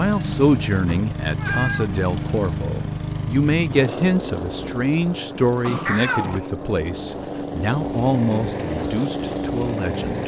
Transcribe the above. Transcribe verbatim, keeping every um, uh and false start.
While sojourning at Casa del Corvo, you may get hints of a strange story connected with the place, now almost reduced to a legend.